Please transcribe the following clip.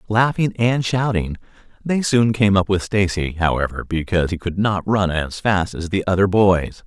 laughing and shouting. They soon came up with Stacy, however, because he could not run as fast as the other boys.